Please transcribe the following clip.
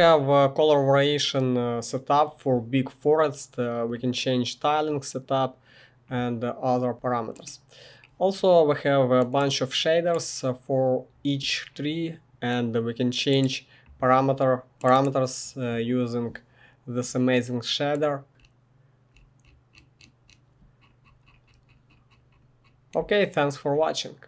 have a color variation setup for big forest. We can change tiling setup and other parameters. Also, we have a bunch of shaders for each tree, and we can change parameters using this amazing shader. Okay, thanks for watching.